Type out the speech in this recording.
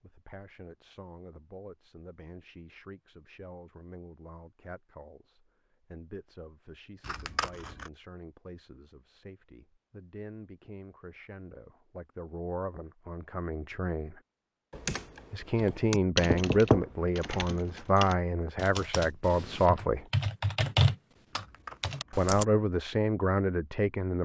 with the passionate song of the bullets and the banshee shrieks of shells were mingled loud catcalls and bits of facetious advice concerning places of safety. The din became crescendo, like the roar of an oncoming train. His canteen banged rhythmically upon his thigh, and his haversack bobbed softly. When out over the sand ground it had taken, and the